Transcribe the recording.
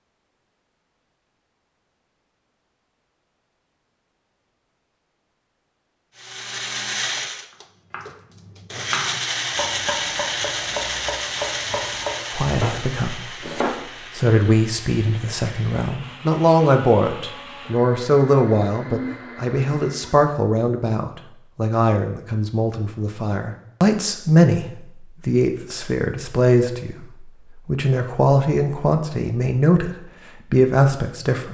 Quiet I've become. So did we speed into the second realm. Not long I bore it, nor so little while, but I beheld it sparkle round about, like iron that comes molten from the fire. Lights many the 8th sphere displays to you, which in their quality and quantity may noted be of aspects different.